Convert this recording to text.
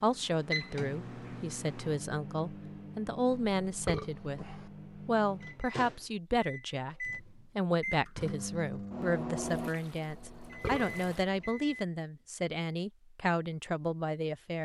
"I'll show them through," he said to his uncle, and the old man assented with, "Well, perhaps you'd better, Jack," and went back to his room, observed the supper and dance. "I don't know that I believe in them," said Annie, cowed and troubled by the affair.